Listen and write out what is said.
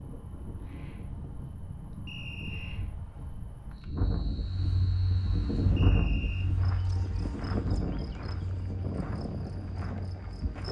(no speech)